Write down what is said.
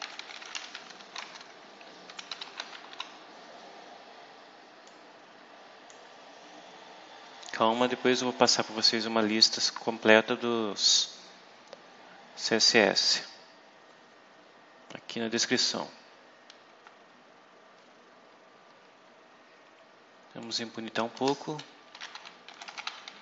Calma, depois eu vou passar para vocês uma lista completa dos CSS aqui na descrição. Vamos impunitar um pouco.